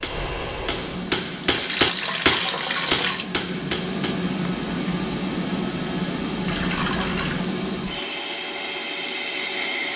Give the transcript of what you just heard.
(no speech)